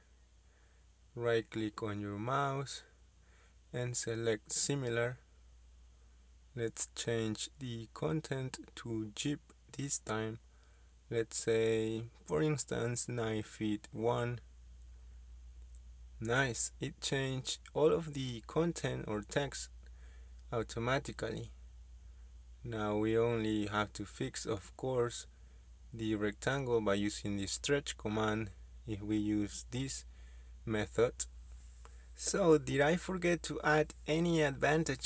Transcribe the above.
Right click on your mouse and select similar. Let's change the content to Jeep this time. Let's say, for instance, 9 feet 1. Nice, it changed all of the content or text automatically. Now we only have to fix, of course, the rectangle by using the stretch command if we use this method. So did I forget to add any advantage